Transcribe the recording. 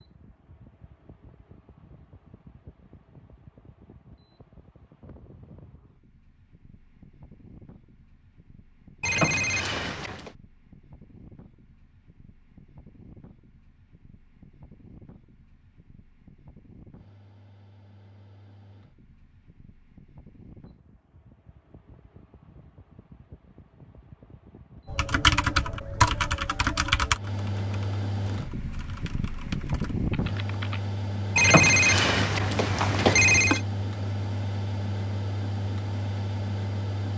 (no speech)